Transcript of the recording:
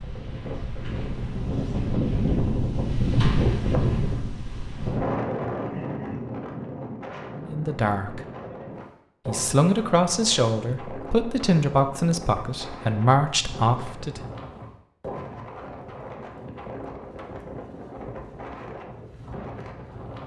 In the dark. He slung it across his shoulder, put the tinderbox in his pocket, and marched off to town.